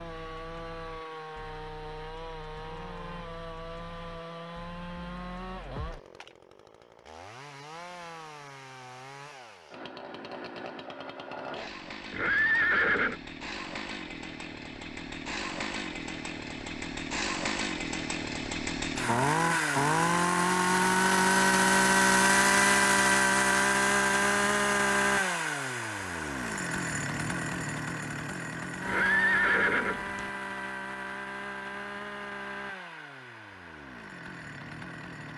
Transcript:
(no speech)